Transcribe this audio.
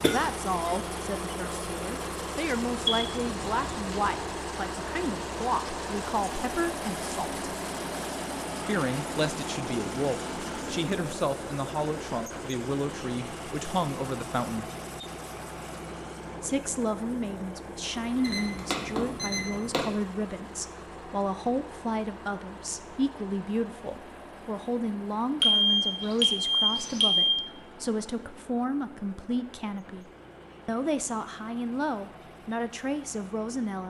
That's all, said the first tailor. They are most likely black and white, like the kind of cloth we call pepper and salt. Fearing lest it should be a wolf, she hid herself in the hollow trunk of a willow tree which hung over the fountain. 6 lovely maidens with shining wings drew it by rose-colored ribbons, while a whole flight of others, equally beautiful, were holding long garlands of roses crossed above it, so as to form a complete canopy. Though they sought high and low, not a trace of Rosanella